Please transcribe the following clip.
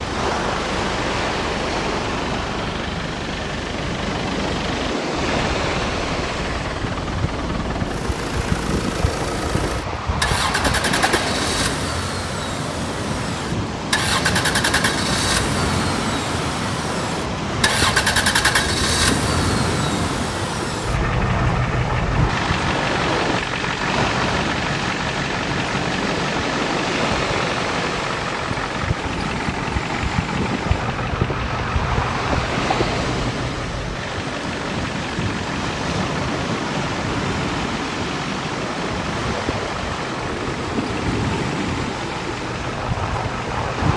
(no speech)